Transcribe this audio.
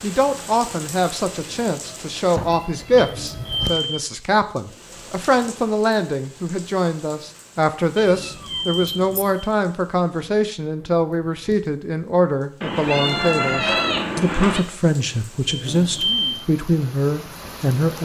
"You don't often have such a chance to show off his gifts," said Mrs. Kaplan, a friend from the landing who had joined us. After this, there was no more time for conversation until we were seated in order at the long tables. The perfect friendship which exists between her and her